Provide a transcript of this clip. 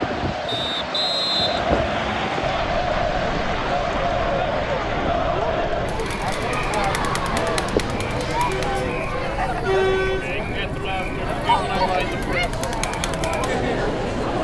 (no speech)